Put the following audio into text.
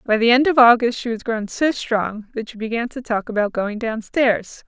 By the end of August, she was grown so strong that she began to talk about going downstairs.